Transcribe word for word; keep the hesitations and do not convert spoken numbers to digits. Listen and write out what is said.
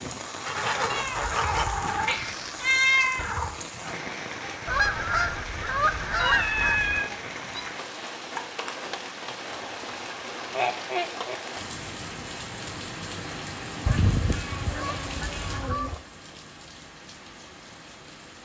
(no speech)